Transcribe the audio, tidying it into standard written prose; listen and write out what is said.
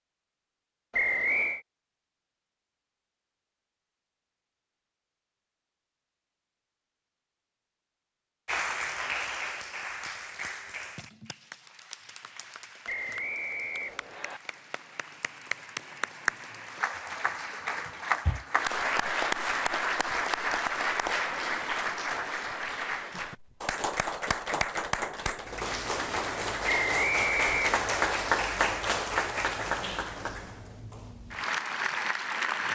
(no speech)